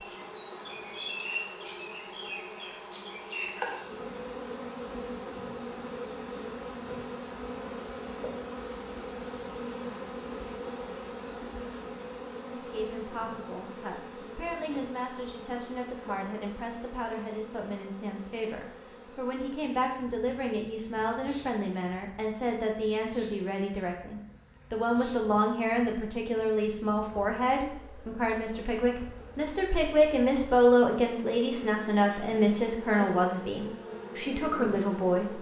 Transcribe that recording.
This gave him possible cut. Apparently his master's reception of the card had impressed the powder-headed footman in Sam's favour, for when he came back from delivering it he smiled in a friendly manner, and said that the answer would be ready directly. "The one with the long hair and the particularly small forehead?" inquired Mr. Pickwick. "Mr. Pickwick and Miss Bolo against Lady Snuphanuph and Mrs. Colonel Wugsby. She took her little boy.